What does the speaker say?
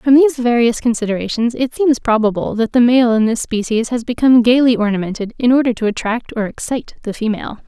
From these various considerations, it seems probable that the male in this species has become gaily ornamented in order to attract or excite the female.